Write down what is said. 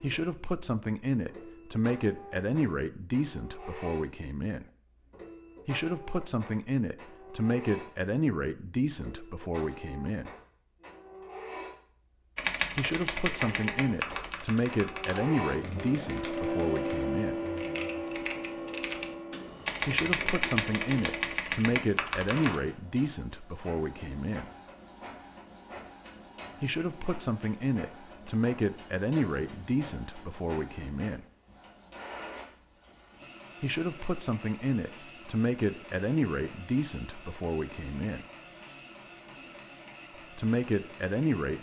He should have put something in it to make it, at any rate, decent before we came in. He should have put something in it to make it, at any rate, decent before we came in. He should have put something in it to make it, at any rate, decent before we came in. He should have put something in it to make it, at any rate, decent before we came in. He should have put something in it to make it, at any rate, decent before we came in. He should have put something in it to make it, at any rate, decent before we came in. To make it, at any rate,